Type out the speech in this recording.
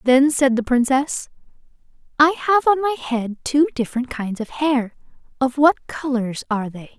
Then said the princess, "I have on my head 2 different kinds of hair. Of what colors are they?"